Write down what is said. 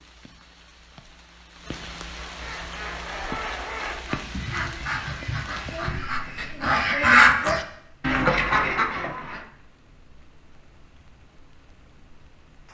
(no speech)